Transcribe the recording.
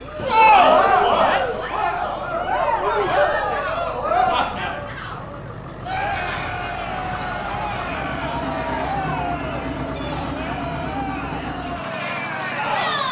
(no speech)